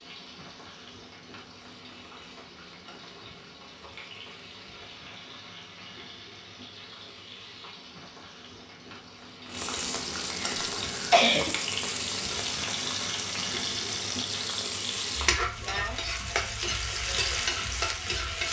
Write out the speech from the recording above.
Now